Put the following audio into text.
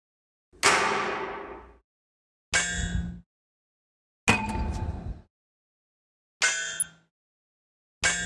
(no speech)